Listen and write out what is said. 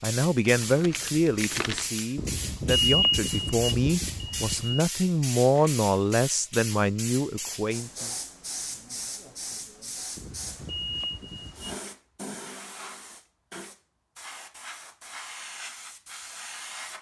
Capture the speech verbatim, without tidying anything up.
I now began very clearly to perceive that the object before me was nothing more nor less than my new acquaintance.